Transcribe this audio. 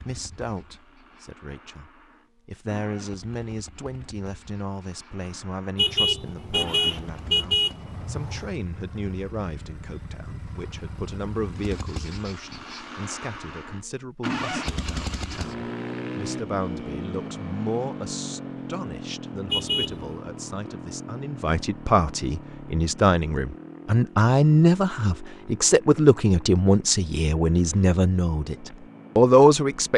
"Misdoubt," said Rachel. "If there is as many as 20 left in all this place who have any trust in the poor dear lad now." Some train had newly arrived in Coketown, which had put a number of vehicles in motion and scattered a considerable bustle about the town. Mr. Bounderby looked more astonished than hospitable at sight of this uninvited party in his dining room. "And I never have, except with looking at him once a year when he's never knowed it. Or those who expect